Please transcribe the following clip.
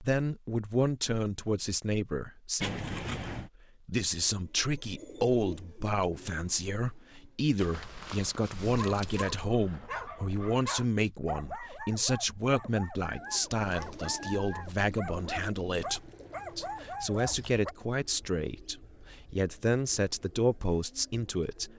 Then, with one turn towards his neighbor, saying, "This is some tricky old bow fancier. Either he has got one like it at home, or he wants to make one. In such workmanlike style does the old vagabond handle it." So as to get it quite straight, he had then set the doorposts into it